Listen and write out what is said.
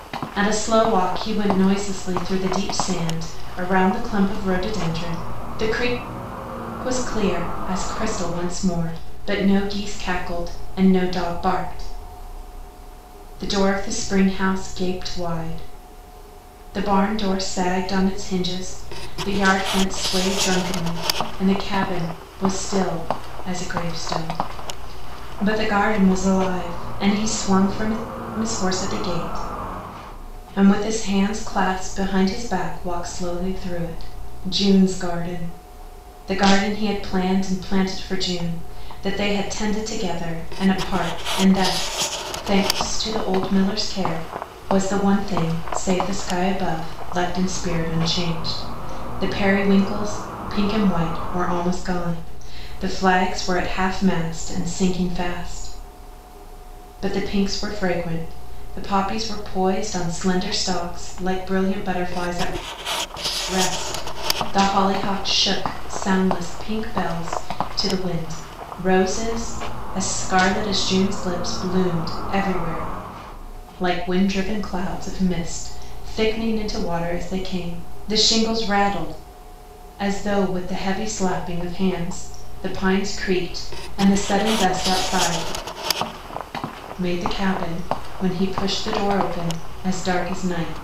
At a slow walk he went noiselessly through the deep sand, around the clump of rhododendron. The creek was clear as crystal once more, but no geese cackled and no dog barked. The door of the spring house gaped wide. The barn door sagged on its hinges, the yard fence swayed drunkenly, and the cabin was still as a gravestone. But the garden was alive, and he swung from his horse at the gate, and with his hands clasped behind his back walked slowly through it. June's garden. The garden he had planned and planted for June, that they had tended together and apart, and that, thanks to the old miller's care, was the one thing, save the sky above, left in spirit unchanged. The periwinkles, pink and white, were almost gone. The flags were at half-mast and sinking fast. But the pinks were fragrant. The poppies were poised on slender stalks, like brilliant butterflies at rest. The hollyhock shook soundless pink bells to the wind. Roses, as scarlet as June's lips, bloomed everywhere, like wind-driven clouds of mist, thickening into water as they came. The shingles rattled, as though with the heavy slapping of hands. The pines creaked, and the sudden dust outside made the cabin, when he pushed the door open, as dark as night.